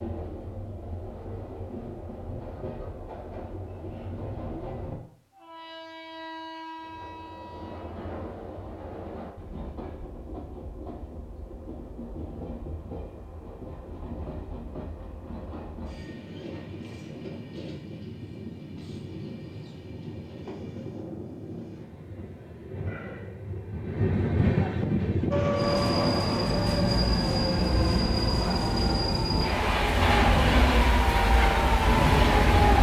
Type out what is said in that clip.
(no speech)